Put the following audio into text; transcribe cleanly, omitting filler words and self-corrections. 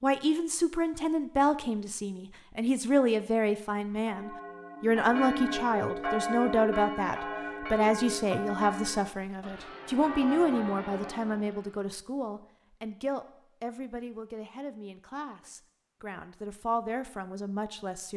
Why, even Superintendent Bell came to see me, and he's really a very fine man. You're an unlucky child, there's no doubt about that. But as you say, you'll have the suffering of it. You won't be new anymore by the time I'm able to go to school, and everybody will get ahead of me in class. Ground that a fall therefrom was a much less serious